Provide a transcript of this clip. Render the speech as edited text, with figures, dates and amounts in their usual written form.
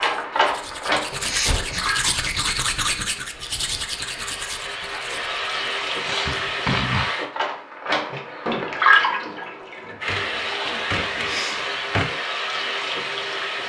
(no speech)